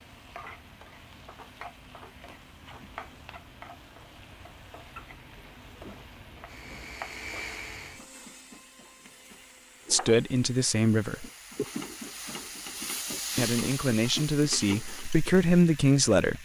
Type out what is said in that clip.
Stood into the same river. He had an inclination to the sea, procured him the king's letter,